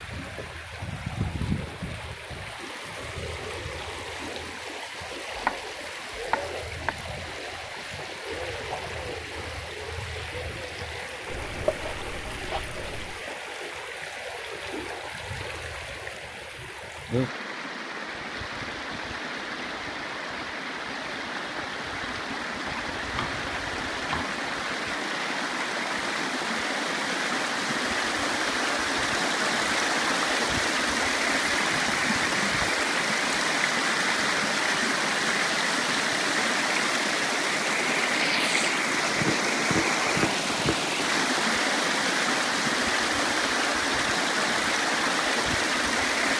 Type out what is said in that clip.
(no speech)